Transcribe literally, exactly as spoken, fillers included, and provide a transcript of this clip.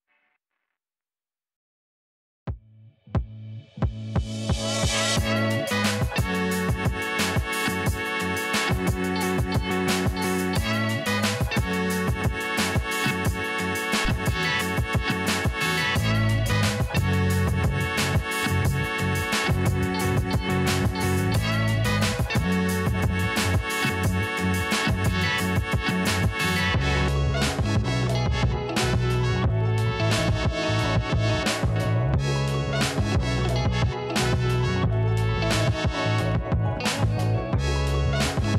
(no speech)